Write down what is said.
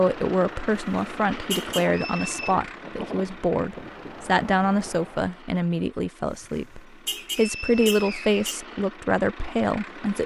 it were a personal affront, he declared on the spot that he was bored, sat down on the sofa, and immediately fell asleep. His pretty little face looked rather pale as it